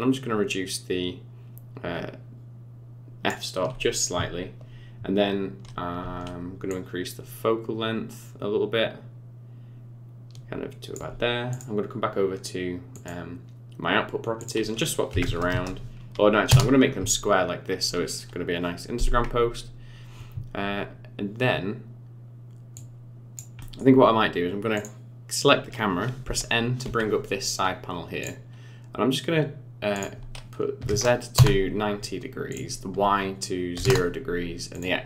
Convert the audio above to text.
I'm just going to reduce the f-stop just slightly, and then I'm going to increase the focal length a little bit, kind of to about there. I'm going to come back over to my output properties and just swap these around. Oh no, actually I'm going to make them square like this, so it's going to be a nice Instagram post. And then I think what I might do is I'm going to select the camera, press N to bring up this side panel here, and I'm just going to put the Z to 90 degrees, the Y to 0 degrees, and the X